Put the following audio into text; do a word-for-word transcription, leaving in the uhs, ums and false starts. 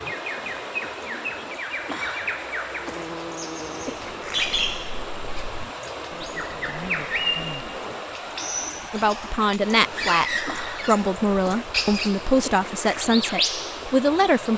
About the pond and that flat, grumbled Marilla, home from the post office at sunset, with a letter from